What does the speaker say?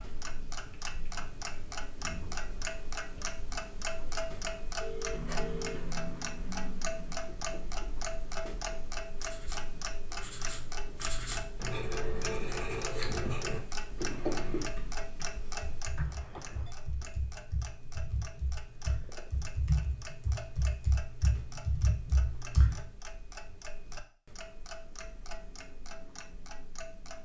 (no speech)